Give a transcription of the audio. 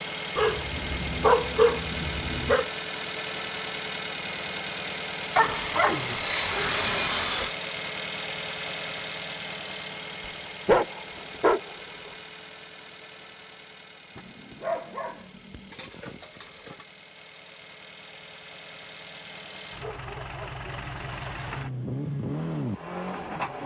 (no speech)